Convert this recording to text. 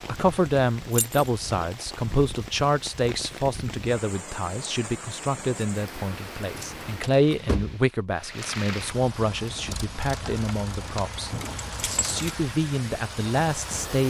A cofferdam with double sides, composed of charred stakes fastened together with ties, should be constructed in their appointed place. And clay and wicker baskets made of swamp rushes should be packed in among the props. A super V at the last stage